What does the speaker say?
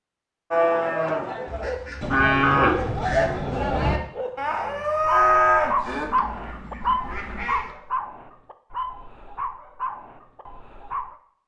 (no speech)